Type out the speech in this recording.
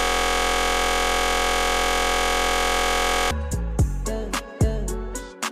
(no speech)